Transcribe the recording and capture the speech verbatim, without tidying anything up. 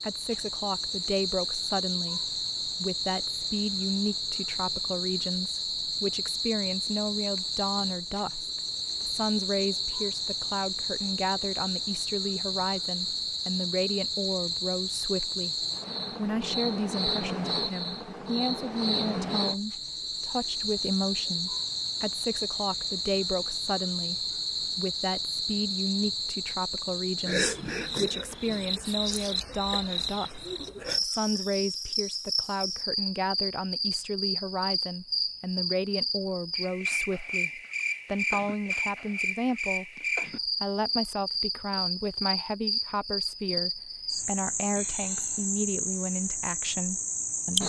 At six o'clock, the day broke suddenly, with that speed unique to tropical regions, which experience no real dawn or dusk. The sun's rays pierced the cloud curtain gathered on the easterly horizon, and the radiant orb rose swiftly. When I shared these impressions with him, he answered me in a tone touched with emotion. At six o'clock, the day broke suddenly, with that speed unique to tropical regions, which experience no real dawn or dusk. The sun's rays pierced the cloud curtain gathered on the easterly horizon, and the radiant orb rose swiftly. Then, following the captain's example, I let myself be crowned with my heavy copper sphere, and our air tanks immediately went into action.